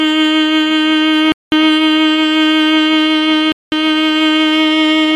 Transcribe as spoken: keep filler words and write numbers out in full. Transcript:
(no speech)